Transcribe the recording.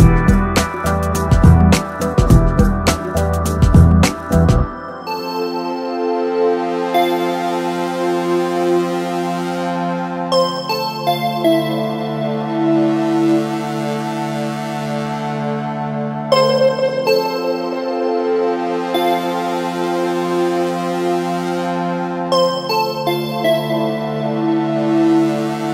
(no speech)